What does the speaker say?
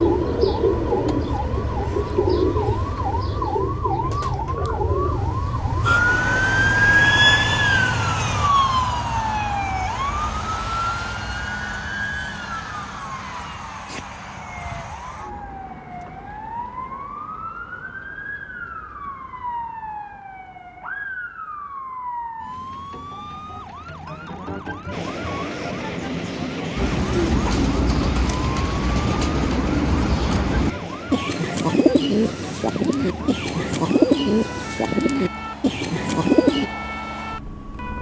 (no speech)